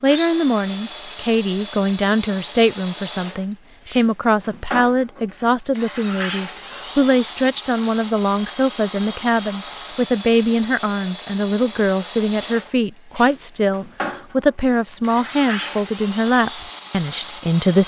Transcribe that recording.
Later in the morning, Katie, going down to her stateroom for something, came across a pallid, exhausted-looking lady who lay stretched on one of the long sofas in the cabin, with a baby in her arms and a little girl sitting at her feet, quite still, with a pair of small hands folded in her lap. Vanished into the